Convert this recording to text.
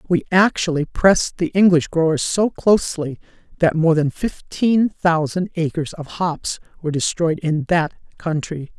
We actually pressed the English growers so closely that more than 15,000 acres of hops were destroyed in that country.